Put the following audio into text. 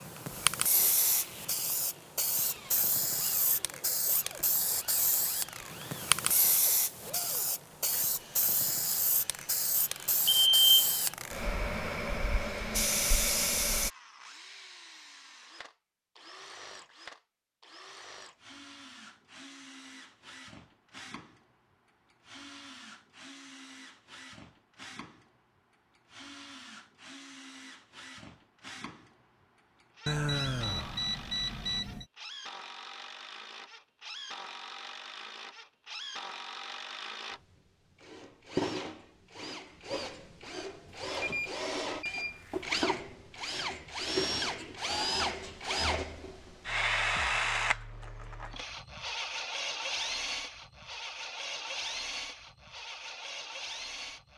(no speech)